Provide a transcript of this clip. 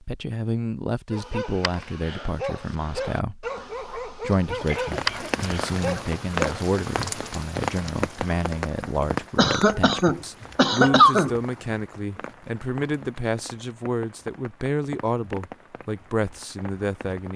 Petya, having left his people after their departure from Moscow, joined his regiment, and was soon taken as orderly by a general commanding a large group of detachments. Moved as though mechanically, and permitted the passage of words that were barely audible, like breaths in the death agony.